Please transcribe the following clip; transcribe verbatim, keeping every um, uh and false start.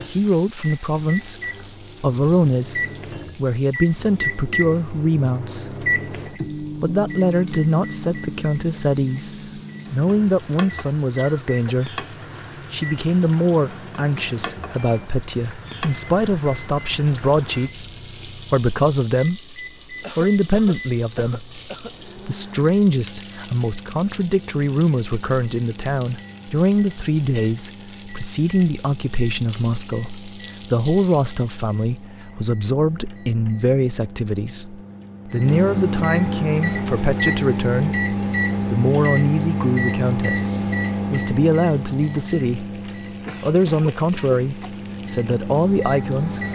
He rode from the province of Voronezh, where he had been sent to procure remounts. But that letter did not set the Countess at ease. Knowing that one son was out of danger, she became the more anxious about Pétya. In spite of Rostopchín's broadsheets, or because of them, or independently of them, the strangest and most contradictory rumors were current in the town. During the three days preceding the occupation of Moscow, the whole Rostov family was absorbed in various activities. The nearer the time came for Pétya to return, the more uneasy grew the Countess. He was to be allowed to leave the city. Others, on the contrary, said that all the icons